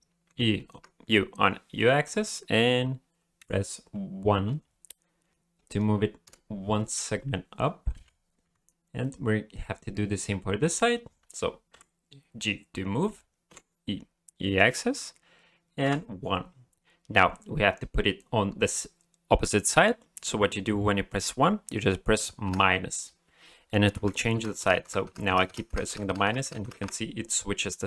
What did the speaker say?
U on U-axis and press 1 to move it one segment up. And we have to do the same for this side. So G to move, E-axis, and 1. Now we have to put it on this opposite side. So what you do when you press 1, you just press minus and it will change the side. So now I keep pressing the minus and you can see it switches the